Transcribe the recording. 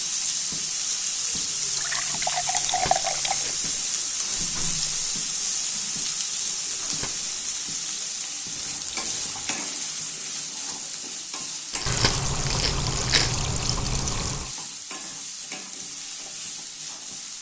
(no speech)